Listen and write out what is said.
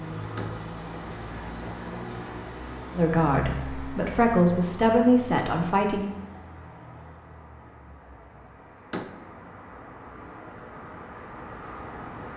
their guard, but Freckles was stubbornly set on fighting.